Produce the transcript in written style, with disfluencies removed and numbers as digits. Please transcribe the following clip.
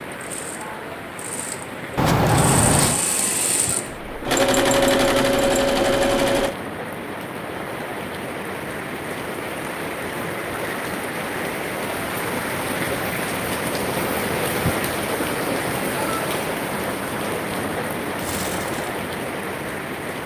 (no speech)